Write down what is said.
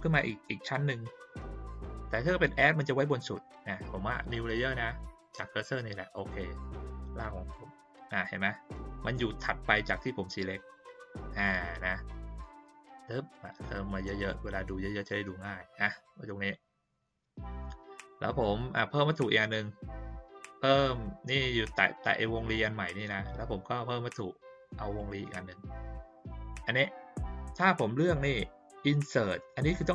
ขึ้นมาอีกชั้นหนึ่งแต่ถ้าเป็น add มันจะไว้บนสุดนะผมว่า new layer นะจาก cursor นี่แหละโอเคล่างของผมเห็นไหมมันอยู่ถัดไปจากที่ผม select นะเติมมาเยอะๆเวลาดูเยอะๆจะได้ดูง่ายมาตรงนี้แล้วผมเพิ่มวัตถุอีกอันหนึ่งเพิ่มนี่อยู่แต่วงรีอันใหม่นี่นะแล้วผมก็เพิ่มวัตถุเอาวงรีอีกอันหนึ่งอันนี้ถ้าผมเลือกนี่ insert อันนี้คือ